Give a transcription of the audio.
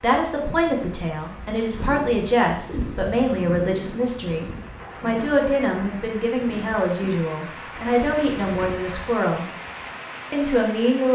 That is the point of the tale, and it is partly a jest, but mainly a religious mystery. My duodenum has been giving me hell as usual, and I don't eat no more than a squirrel. Into a mean little